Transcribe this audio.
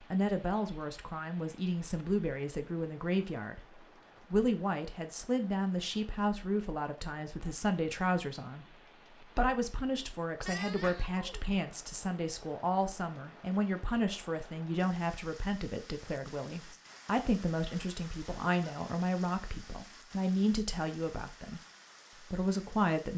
Annetta Bell's worst crime was eating some blueberries that grew in the graveyard. Willie White had slid down the sheep house roof a lot of times with his Sunday trousers on. But I was punished for it because I had to wear patched pants to Sunday school all summer, and when you're punished for a thing, you don't have to repent of it, declared Willie. I think the most interesting people I know are my rock people, and I mean to tell you about them. There was a quiet that